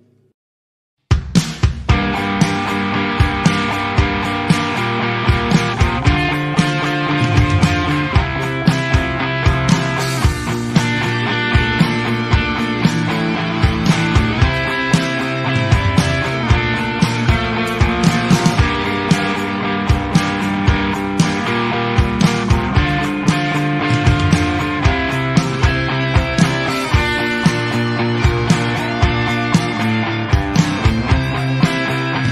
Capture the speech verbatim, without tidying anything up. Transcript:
(no speech)